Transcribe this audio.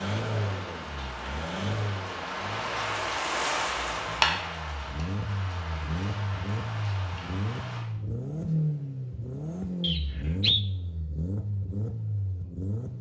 (no speech)